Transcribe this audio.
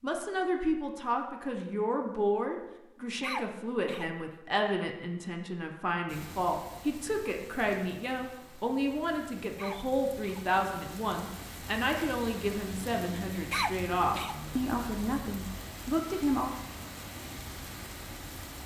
Mustn't other people talk because you're bored? Grushenka flew at him with evident intention of finding fault. He took it, cried Mitya, only he wanted to get the whole 3,000 at once, and I could only give him 700 straight off. He offered nothing, looked at him all